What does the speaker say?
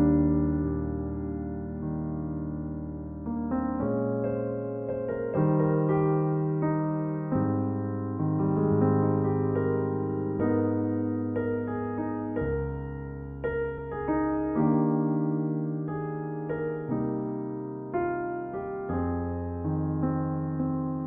(no speech)